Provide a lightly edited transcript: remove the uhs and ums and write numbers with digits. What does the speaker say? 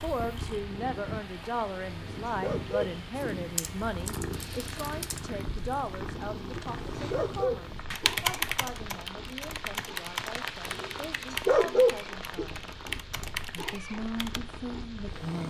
Forbes, who never earned $1 in his life, but inherited his money, is trying to take the dollars out of the pockets of the farmers by describing them as the income derived by selling greatly traumatizing crime. It was mighty fun,